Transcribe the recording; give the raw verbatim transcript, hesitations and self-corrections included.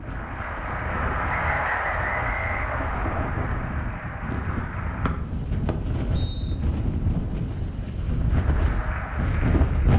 (no speech)